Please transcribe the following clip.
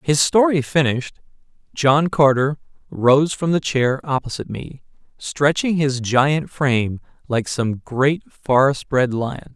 His story finished, John Carter rose from the chair opposite me, stretching his giant frame like some great forest-bred lion.